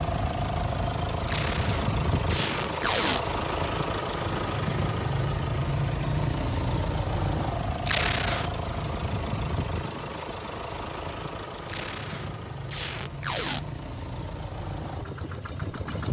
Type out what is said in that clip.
(no speech)